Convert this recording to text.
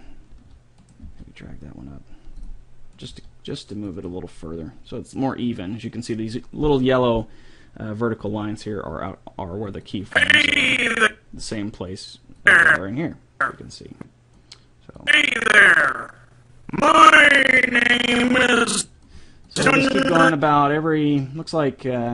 Maybe drag that one up just to move it a little further so it's more even. As you can see, these little yellow vertical lines here are where the keyframes are the same place are in here. You can see. So. Hey there, my name is. So just keep going about every. Looks like.